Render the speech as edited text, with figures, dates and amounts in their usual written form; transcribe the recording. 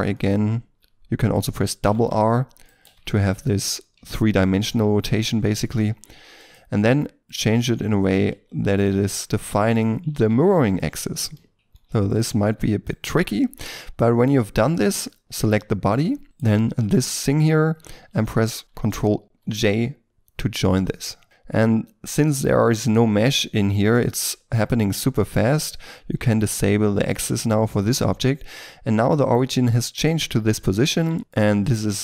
again. You can also press double R to have this 3-dimensional rotation basically. And then change it in a way that it is defining the mirroring axis. So this might be a bit tricky, but when you've done this, select the body, then this thing here, and press Ctrl J to join this. And since there is no mesh in here, it's happening super fast. You can disable the axis now for this object. And now the origin has changed to this position, and this is